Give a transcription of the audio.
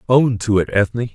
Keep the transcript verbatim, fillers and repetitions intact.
Own to it, Ethne.